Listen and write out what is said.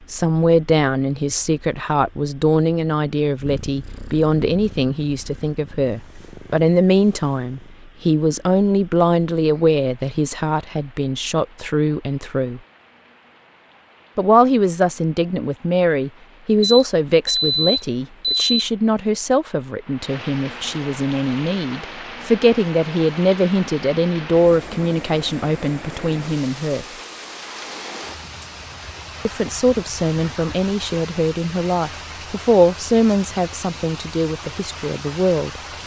Somewhere down in his secret heart was dawning an idea of Letty beyond anything he used to think of her, but in the meantime he was only blindly aware that his heart had been shot through and through. But while he was thus indignant with Mary, he was also vexed with Letty that she should not herself have written to him if she was in any need, forgetting that he had never hinted at any door of communication opened between him and her. Different sort of sermon from any she had heard in her life. Before, sermons have something to do with the history of the world,